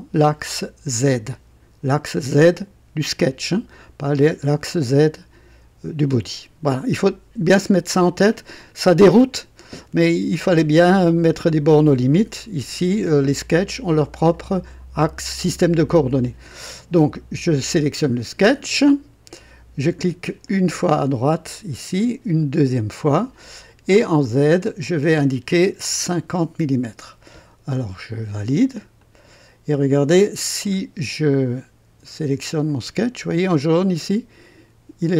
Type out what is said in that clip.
l'axe Z. L'axe Z du sketch, hein, pas l'axe Z du body. Voilà, il faut bien se mettre ça en tête. Ça déroute, mais il fallait bien mettre des bornes aux limites. Ici, les sketchs ont leur propre axe, système de coordonnées. Donc, je sélectionne le sketch. Je clique une fois à droite, ici, une deuxième fois. Et en Z, je vais indiquer 50 mm. Alors, je valide. Et regardez, si je sélectionne mon sketch, vous voyez en jaune ici, il